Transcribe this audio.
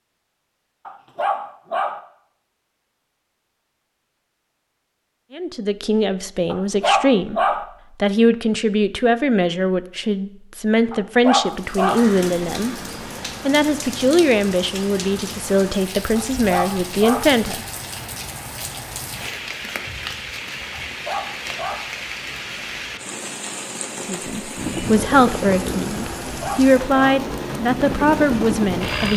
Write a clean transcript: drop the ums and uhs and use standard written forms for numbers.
And to the King of Spain was extreme, that he would contribute to every measure which should cement the friendship between England and them, and that his peculiar ambition would be to facilitate the prince's marriage with the Infanta. Was health or a king? He replied that the proverb was meant of